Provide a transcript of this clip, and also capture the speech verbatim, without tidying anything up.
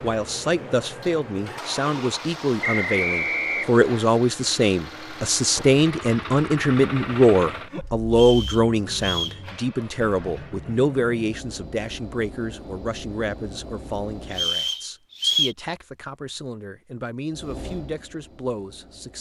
While sight thus failed me, sound was equally unavailing, for it was always the same, a sustained and unintermittent roar, a low, droning sound, deep and terrible, with no variations of dashing breakers or rushing rapids or falling cataracts. He attacked the copper cylinder, and by means of a few dexterous blows, succeeded